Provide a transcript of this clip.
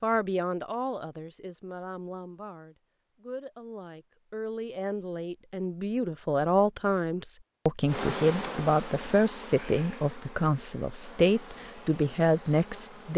Far beyond all others is Madame Lombard, good alike early and late, and beautiful at all times. Talking to him about the first sitting of the Council of State to be held next